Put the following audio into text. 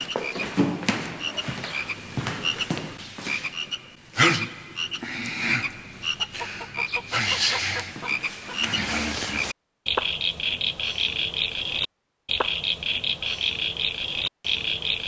(no speech)